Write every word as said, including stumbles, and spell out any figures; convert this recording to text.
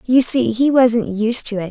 You see, he wasn't used to it.